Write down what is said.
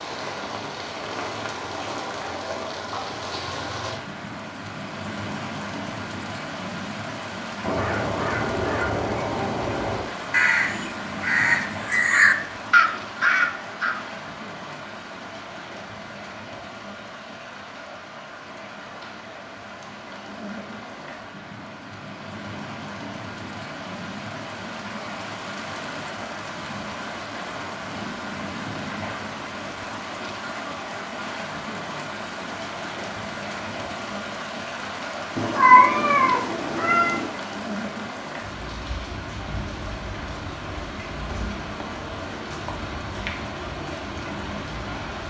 (no speech)